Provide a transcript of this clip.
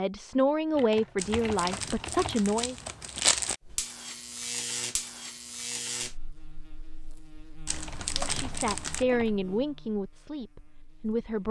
snoring away for dear life, but such a noise. She sat staring and winking with sleep, and with her